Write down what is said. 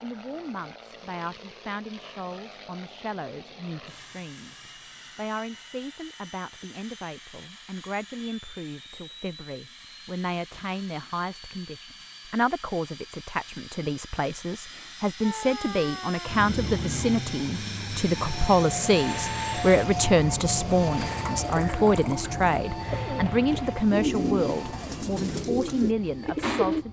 In the warm months, they are to be found in shoals on the shallows near to streams. They are in season about the end of April and gradually improve till February, when they attain their highest condition. Another cause of its attachment to these places has been said to be on account of the vicinity to the polar seas, where it returns to spawn, are employed in this trade, and bring into the commercial world more than 40 million of salted